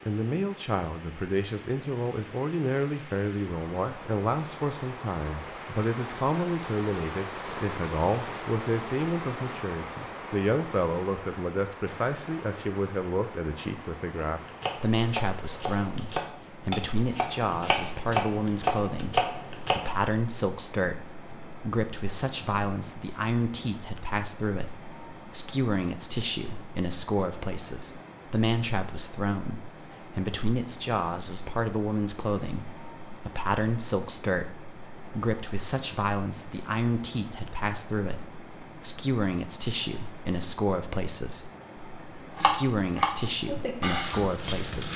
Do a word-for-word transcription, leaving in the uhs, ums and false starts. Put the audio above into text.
In the male child, the predaceous interval is ordinarily fairly well marked and lasts for some time, but it is commonly terminated, if at all, with the attainment of maturity. The young fellow looked at Modeste precisely as he would have looked at a cheap lithograph. The man-trap was thrown, and between its jaws was part of a woman's clothing, a patterned silk skirt, gripped with such violence that the iron teeth had passed through it, skewering its tissue in a score of places. The man-trap was thrown, and between its jaws was part of a woman's clothing, a patterned silk skirt, gripped with such violence that the iron teeth had passed through it, skewering its tissue in a score of places. Skewering its tissue in a score of places.